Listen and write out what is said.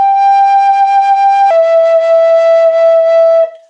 (no speech)